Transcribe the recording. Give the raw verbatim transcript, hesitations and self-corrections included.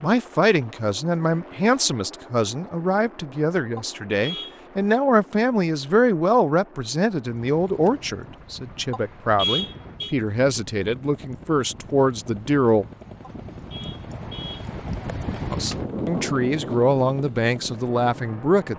My fighting cousin and my handsomest cousin arrived together yesterday, and now our family is very well represented in the Old Orchard," said Chebec proudly. Peter hesitated, looking first towards the dear old house. Young trees grow along the banks of the Laughing Brook at